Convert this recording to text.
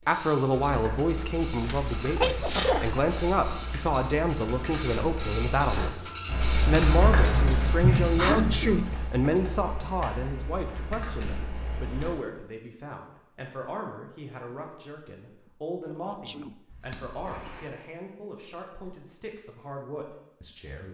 After a little while, a voice came from above the gateway, and glancing up, he saw a damsel looking through an opening in the battlements. Men marveled who this strange young man was, and many sought Tod and his wife to question them, but nowhere could they be found. And for armour he had a rough jerkin, old and moth-eaten, and for arms he had a handful of sharp-pointed sticks of hard wood.